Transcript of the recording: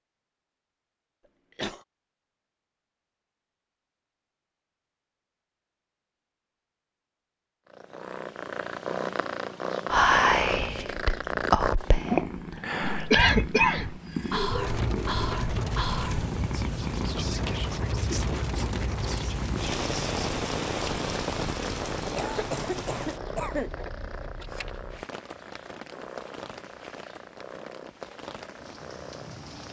Wide open.